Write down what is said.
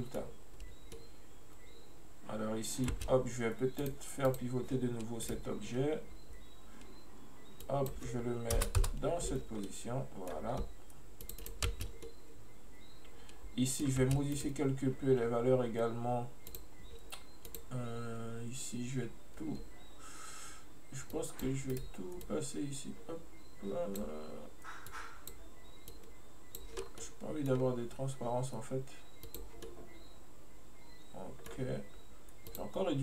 Alors ici, hop, je vais peut-être faire pivoter de nouveau cet objet. Hop, je le mets dans cette position, voilà. Ici, je vais modifier quelque peu les valeurs également. Ici, je vais tout... Je pense que je vais tout passer ici. Hop, là. Je n'ai pas envie d'avoir des transparences en fait. Ok. J'ai encore réduit